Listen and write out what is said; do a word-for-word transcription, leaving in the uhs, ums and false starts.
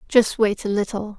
Just wait a little.